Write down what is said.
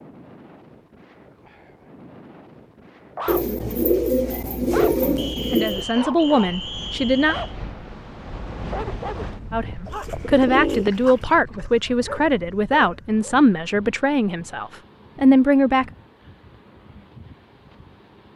And as a sensible woman, she did not doubt him, could have acted the dual part with which he was credited without, in some measure, betraying himself, and then bring her back